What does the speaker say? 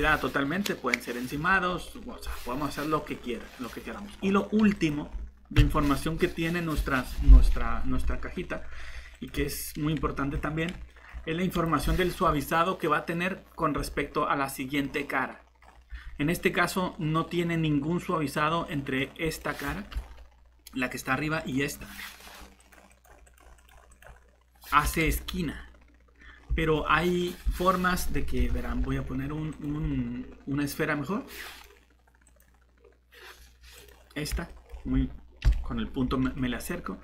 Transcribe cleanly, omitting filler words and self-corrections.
totalmente, pueden ser encimados, o sea, podemos hacer lo que queramos. Y lo último de información que tiene nuestra cajita, y que es muy importante también, es la información del suavizado que va a tener con respecto a la siguiente cara. En este caso no tiene ningún suavizado entre esta cara, la que está arriba, y esta. Hace esquina. Pero hay formas de que, verán, voy a poner una esfera mejor. Esta, con el punto me le acerco.